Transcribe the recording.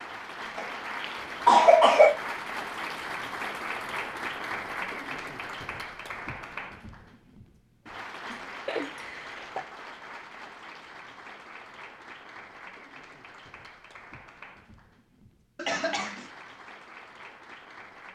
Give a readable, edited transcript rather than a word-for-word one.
(no speech)